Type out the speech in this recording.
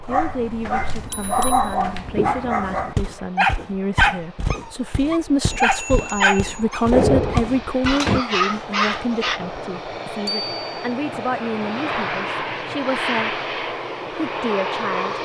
The old lady reached out a comforting hand and placed it on that of her son nearest her. Sophia's mistrustful eyes reconnoitred every corner of the room and reckoned it empty. Sees it and reads about me in the newspapers. She will say, "You dear child,